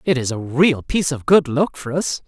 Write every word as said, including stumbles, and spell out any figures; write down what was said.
It is a real piece of good luck for us.